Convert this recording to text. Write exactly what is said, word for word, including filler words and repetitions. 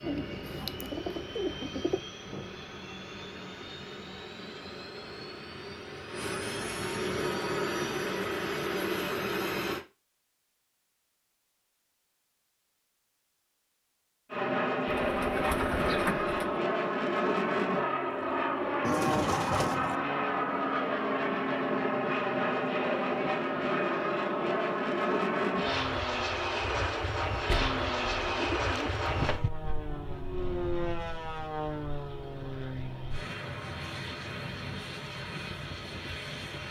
(no speech)